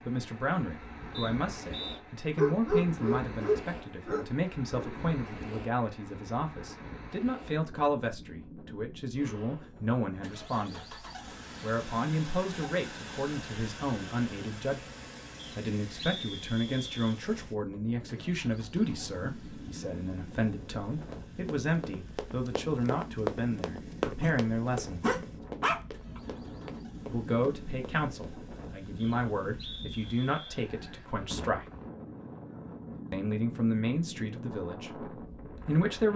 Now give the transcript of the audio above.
But Mr Brownrigg, who, I must say, had taken more pains than might have been expected of him to make himself acquainted with the legalities of his office, did not fail to call a vestry, to which, as usual, no one had responded. Whereupon he imposed a rate according to his own unaided judgment. "I didn't expect you would turn against your own churchwarden in the execution of his duties, sir," he said in an offended tone. It was empty, though the children ought to have been there, preparing their lessons. "You will go to pay counsel, I give you my word, if you do not take it to quench strife," leading from the main street of the village, in which there